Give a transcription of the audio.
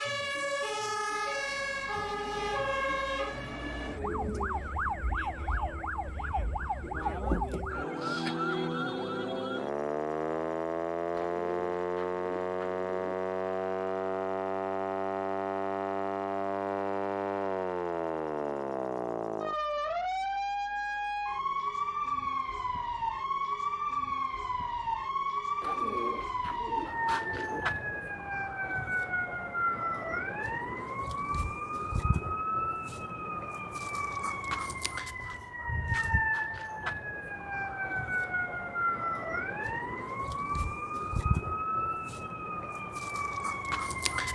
(no speech)